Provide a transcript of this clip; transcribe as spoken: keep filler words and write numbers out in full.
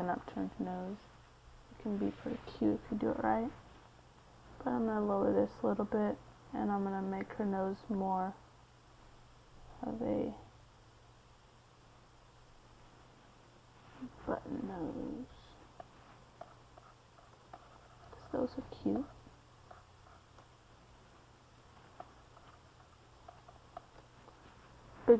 An upturned nose. It can be pretty cute if you do it right. But I'm going to lower this a little bit, and I'm going to make her nose more of a button nose. Those are cute. Big